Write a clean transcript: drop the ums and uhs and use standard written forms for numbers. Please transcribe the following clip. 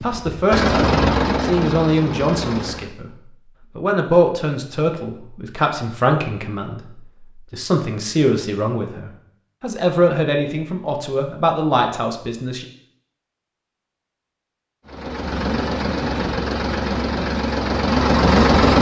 Passed the first time, seeing as only young Johnson was skipper, but when a boat turns turtle with Captain Frank in command, there's something seriously wrong with her. Has Everett heard anything from Ottawa about the lighthouse business?